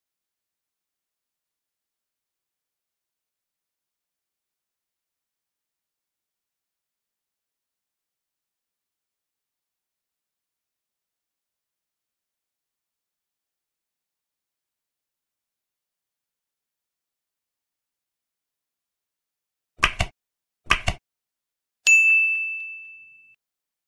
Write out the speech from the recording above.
(no speech)